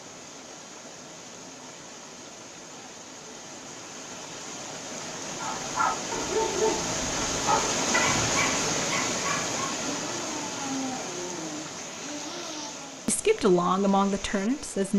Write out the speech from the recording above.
Skipped along among the turnips as